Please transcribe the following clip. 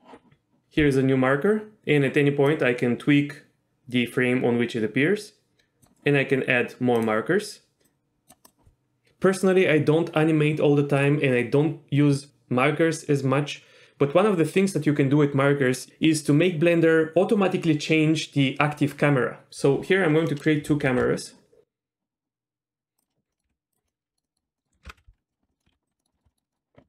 Here's a new marker, and at any point I can tweak the frame on which it appears, and I can add more markers. Personally, I don't animate all the time and I don't use markers as much, but one of the things that you can do with markers is to make Blender automatically change the active camera. So here I'm going to create 2 cameras.